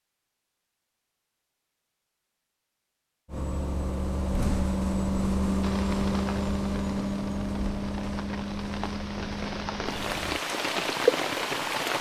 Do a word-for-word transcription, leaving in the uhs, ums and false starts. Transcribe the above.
(no speech)